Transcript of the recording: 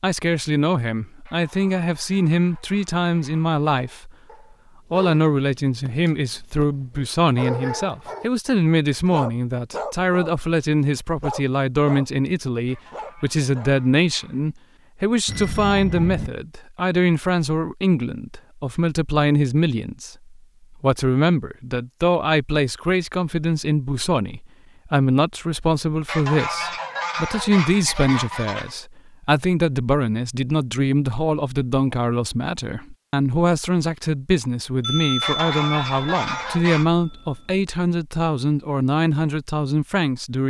I scarcely know him. I think I have seen him 3 times in my life. All I know relating to him is through Busoni himself. He was telling me this morning that, tired of letting his property lie dormant in Italy, which is a dead nation, he wished to find a method, either in France or England, of multiplying his millions. What to remember, that though I place great confidence in Busoni, I am not responsible for this. But touching these Spanish affairs, I think that the Baroness did not dream the whole of the Don Carlos matter, and who has transacted business with me for I don't know how long, to the amount of 800,000 or 900,000 francs during